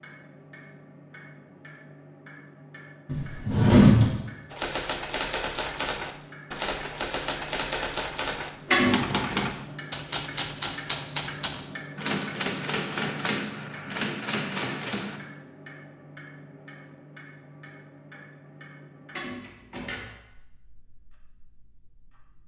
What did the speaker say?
(no speech)